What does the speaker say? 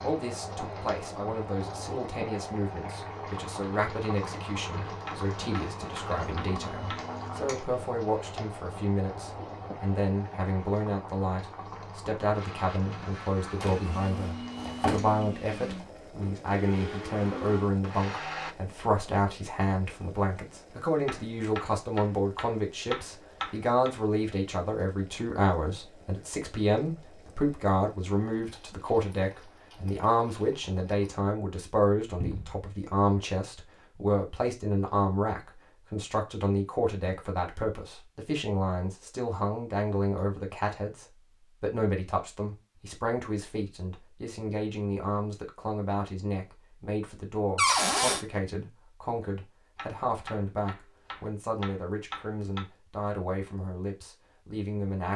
All this took place by one of those simultaneous movements which are so rapid in execution, so tedious to describe in detail. So Purfoy watched him for a few minutes, and then, having blown out the light, stepped out of the cabin and closed the door behind her. With a violent effort, in his agony he turned over in the bunk and thrust out his hand from the blankets. According to the usual custom on board convict ships, the guards relieved each other every 2 hours, and at 6 p.m, the poop guard was removed to the quarterdeck, and the arms which, in the daytime, were disposed on the top of the arm chest, were placed in an arm rack, constructed on the quarterdeck for that purpose. The fishing lines still hung dangling over the catheads, but nobody touched them. He sprang to his feet and, disengaging the arms that clung about his neck, made for the door, intoxicated, conquered, had half turned back, when suddenly the rich crimson died away from her lips, leaving them an